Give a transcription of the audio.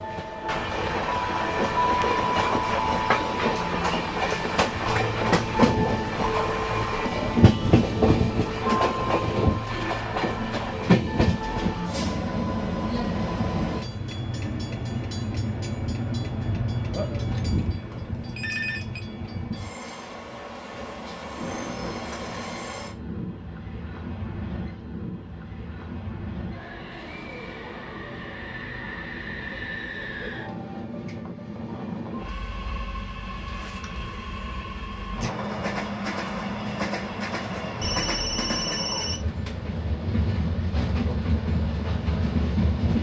(no speech)